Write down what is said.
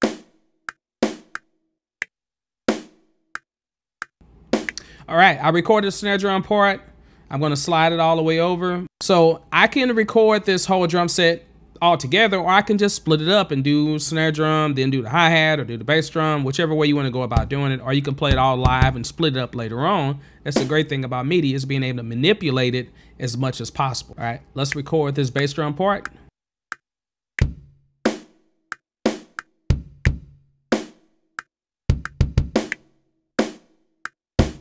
All right, I recorded the snare drum part. I'm gonna slide it all the way over. So I can record this whole drum set all together, or I can just split it up and do snare drum, then do the hi-hat or do the bass drum, whichever way you wanna go about doing it, or you can play it all live and split it up later on. That's the great thing about MIDI, is being able to manipulate it as much as possible. All right, let's record this bass drum part.